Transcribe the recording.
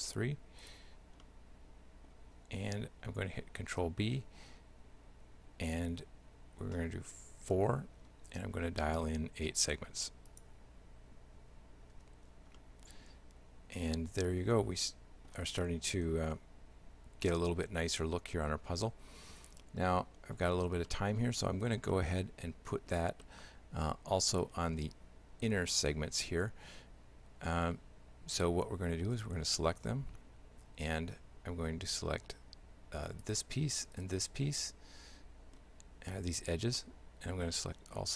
3. And I'm going to hit Control B, and we're going to do 4, and I'm going to dial in 8 segments. And there you go. We are starting to get a little bit nicer look here on our puzzle. Now I've got a little bit of time here, so I'm going to go ahead and put that also on the inner segments here. So what we're going to do is we're going to select them, and I'm going to select this piece and this piece, these edges, and I'm going to select also